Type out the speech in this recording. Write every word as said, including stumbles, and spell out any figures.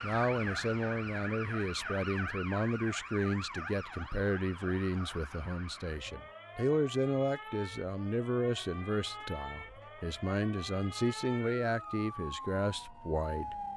Now, in a similar manner, he is spreading thermometer screens to get comparative readings with the home station. Taylor's intellect is omnivorous and versatile. His mind is unceasingly active, his grasp wide.